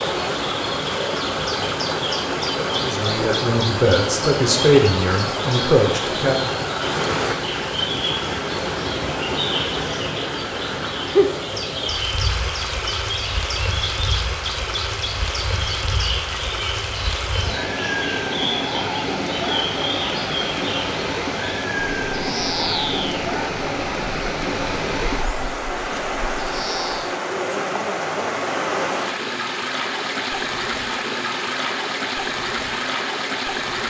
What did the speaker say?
He at one of the beds stuck his spade in here and approached the cabin.